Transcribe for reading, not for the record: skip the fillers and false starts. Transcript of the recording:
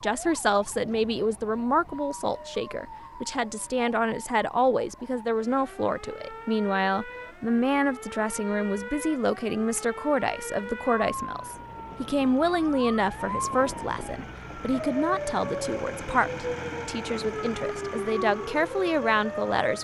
Jess herself said maybe it was the remarkable salt shaker, which had to stand on its head always because there was no floor to it. Meanwhile, the man of the dressing room was busy locating Mr. Cordyce of the Cordyce Mills. He came willingly enough for his first lesson, but he could not tell the two words apart. Teachers with interest, as they dug carefully around the letters